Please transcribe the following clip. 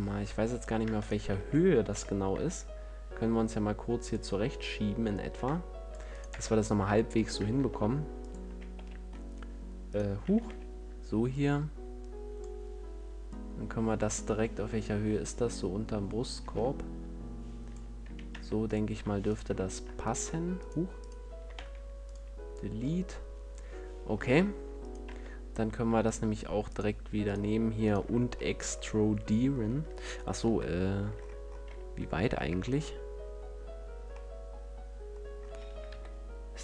Ich weiß jetzt gar nicht mehr, auf welcher Höhe das genau ist. Können wir uns ja mal kurz hier zurechtschieben in etwa. Dass wir das nochmal halbwegs so hinbekommen. So hier. Dann können wir das direkt, auf welcher Höhe ist das? So unterm Brustkorb. So denke ich mal, dürfte das passen. Delete. Okay. Dann können wir das nämlich auch direkt wieder nehmen hier und extrudieren. Achso, wie weit eigentlich?